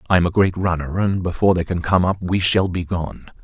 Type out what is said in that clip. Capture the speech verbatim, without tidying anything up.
I am a great runner, and before they can come up we shall be gone.